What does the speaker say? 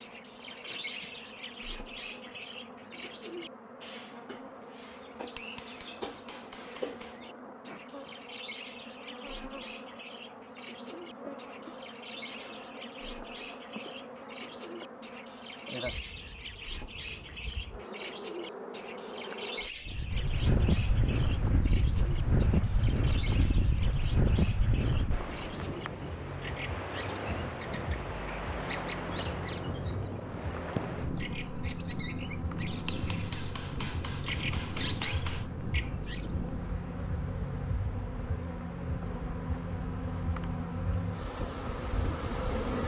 Mira,